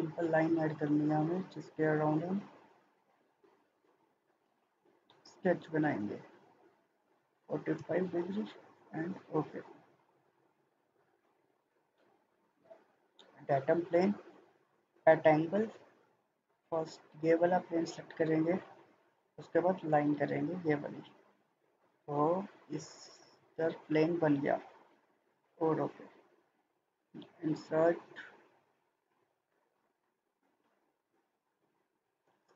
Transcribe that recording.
Simple line add करनी है हमें, जिसके अराउंड हम स्केच बनाएंगे 45 degree and okay. Datum plane at angle, first ये वाला प्लेन सेलेक्ट करेंगे, उसके बाद लाइन करेंगे ये वाली, तो इस तरह प्लेन बन गया और ओके। इंसर्ट